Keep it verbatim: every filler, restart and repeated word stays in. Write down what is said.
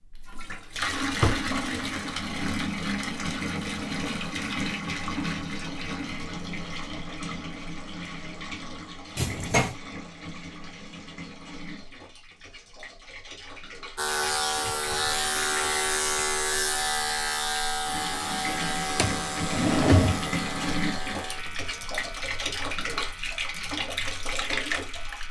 (no speech)